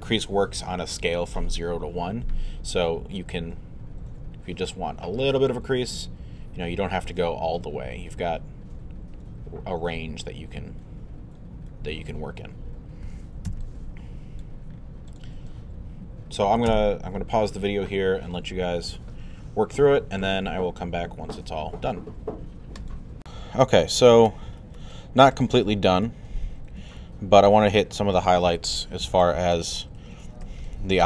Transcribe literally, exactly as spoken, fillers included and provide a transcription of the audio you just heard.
Increase works on a scale from zero to one, so you can, if you just want a little bit of a crease, you know, you don't have to go all the way. You've got a range that you can that you can work in. So I'm gonna I'm gonna pause the video here and let you guys work through it, and then I will come back once it's all done. Okay, so not completely done, but I want to hit some of the highlights as far as